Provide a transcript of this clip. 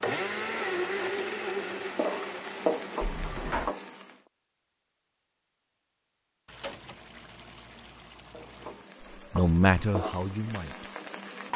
No matter how you might,